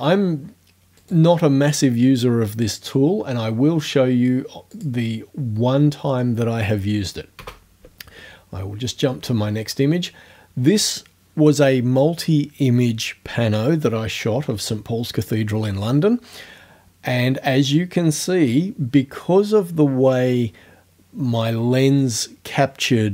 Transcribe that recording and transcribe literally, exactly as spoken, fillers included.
I'm not a massive user of this tool, and I will show you the one time that I have used it. I will just jump to my next image. This was a multi-image pano that I shot of Saint Paul's Cathedral in London. And as you can see, because of the way my lens captured